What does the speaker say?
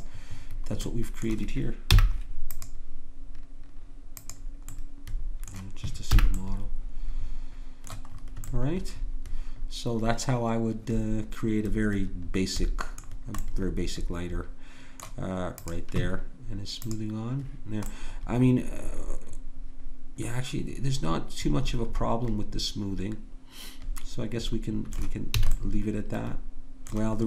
that's what we've created here. Just to see the model. All right, so that's how I would create a very basic lighter right there, and it's smoothing on there. I mean, yeah, actually, there's not too much of a problem with the smoothing, so I guess we can leave it at that. Well,